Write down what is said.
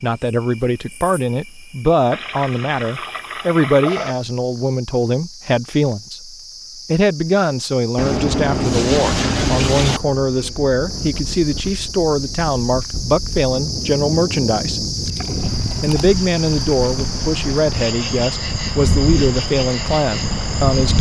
Not that everybody took part in it, but on the matter, everybody, as an old woman told him, had feelings. It had begun, so he learned, just after the war. On one corner of the square, he could see the chief store of the town marked Buck Phelan General Merchandise. And the big man in the door with the bushy redhead, he guessed, was the leader of the Phelan clan. On his